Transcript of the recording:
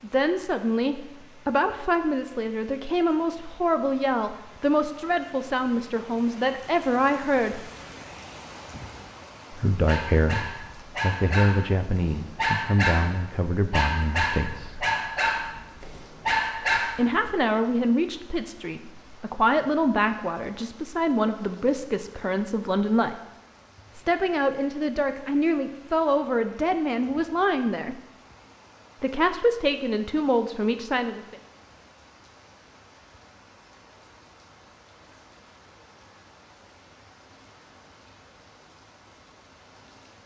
Then suddenly, about 5 minutes later, there came a most horrible yell, the most dreadful sound, Mr. Holmes, that ever I heard." Her dark hair, like the hair of a Japanese, had come down and covered her body and her face. In half an hour we had reached Pitt Street, a quiet little backwater just beside one of the briskest currents of London life. Stepping out into the dark, I nearly fell over a dead man who was lying there. The cast was taken in 2 moulds from each side of the face.